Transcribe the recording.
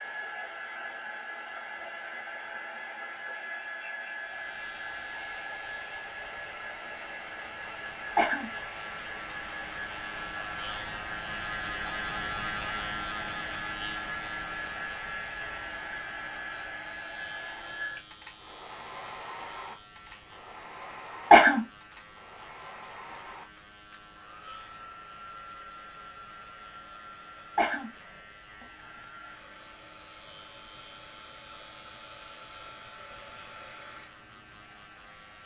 (no speech)